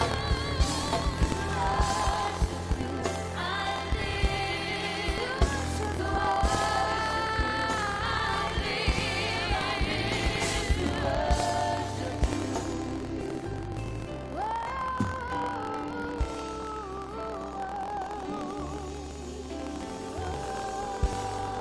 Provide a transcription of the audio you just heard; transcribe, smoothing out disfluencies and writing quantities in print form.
(no speech)